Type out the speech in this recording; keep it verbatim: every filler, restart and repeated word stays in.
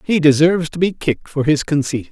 He deserves to be kicked for his conceit.